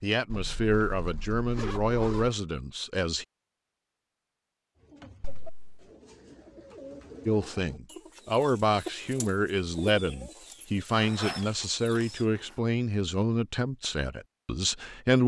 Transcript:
the atmosphere of a German royal residence as he'll think. Auerbach's humor is leaden. He finds it necessary to explain his own attempts at it, and